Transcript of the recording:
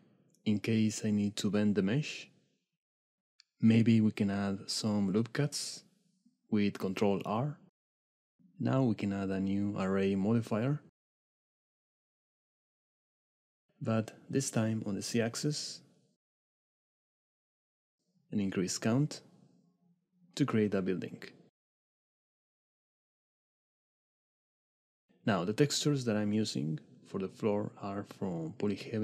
in case I need to bend the mesh. Maybe we can add some loop cuts with Ctrl R. Now we can add a new array modifier, but this time on the Z-axis, and increase count to create a building. Now the textures that I'm using for the floor are from Polyheaven